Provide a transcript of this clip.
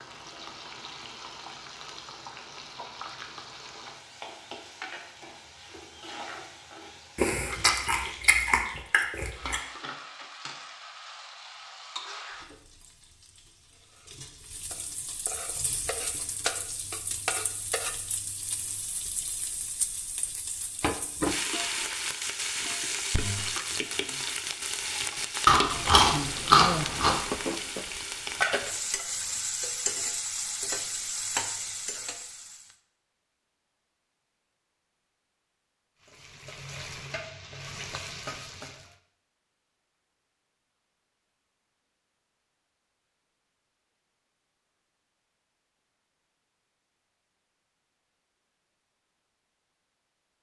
(no speech)